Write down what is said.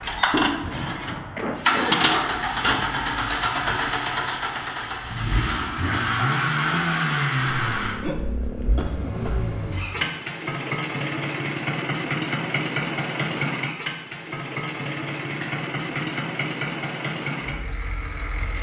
(no speech)